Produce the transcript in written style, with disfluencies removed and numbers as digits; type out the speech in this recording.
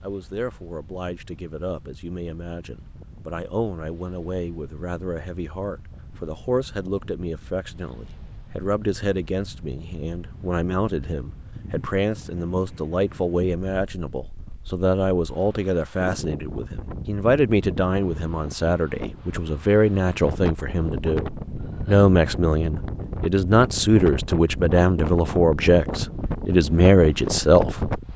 I was therefore obliged to give it up, as you may imagine; but I own I went away with rather a heavy heart, for the horse had looked at me affectionately, had rubbed his head against me, and, when I mounted him, had pranced in the most delightful way imaginable, so that I was altogether fascinated with him. He invited me to dine with him on Saturday, which was a very natural thing for him to do. No, Maximilian, it is not suitors to which Madame de Villefort objects; it is marriage itself.